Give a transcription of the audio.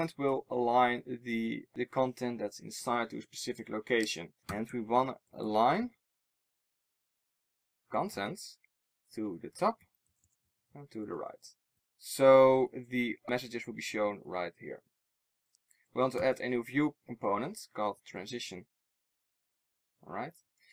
will align the content that's inside to a specific location. And we want to align contents to the top and to the right. So the messages will be shown right here. We want to add a new view component called transition. Alright.